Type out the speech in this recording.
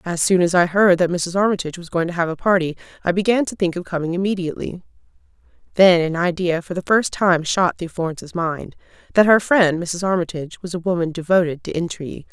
As soon as I heard that Mrs. Armitage was going to have a party, I began to think of coming immediately. Then an idea for the first time shot through Florence's mind, that her friend, Mrs. Armitage, was a woman devoted to intrigue.